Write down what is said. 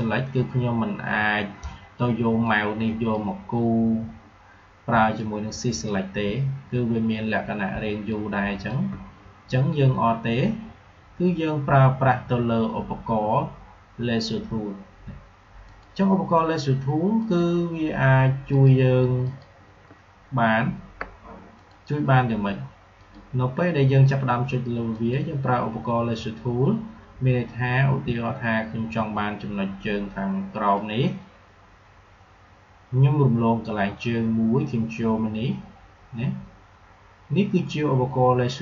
lại cứ nhau mình ai tôi vô màu này vô một cu ra cho mùi nước xí lại tế cứ bên miền là cái này riêng dù đài chấn dương o tế cứ dương pra tô lơ ở có lê sự thù trong ở có lê sự thú cứ vì ai chui dương bán chui ban thì mình nó phải để dương chấp đam chui lô vía cho pra ở có lê sự thú mình tha ô tiêu tha không trong ban trong là trường thằng crom này nhưng rùm lông cả lại trường mũi kim chiều mình ní cứ chiều ở